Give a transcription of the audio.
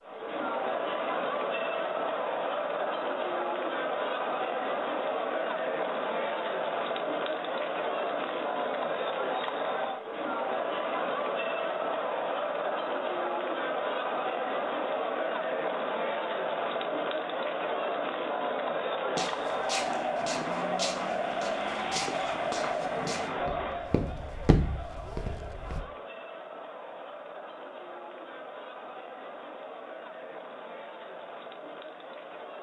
(no speech)